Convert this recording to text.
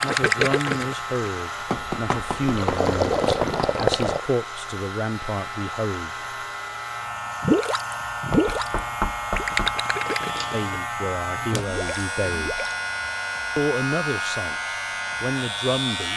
Not a drum was heard, not a funeral note, as his corpse to the rampart we hurried. They were our hero we buried. Or another sight, when the drum beat,